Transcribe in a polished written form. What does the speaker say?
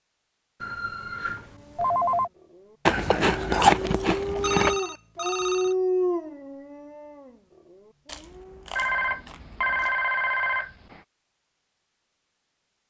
(no speech)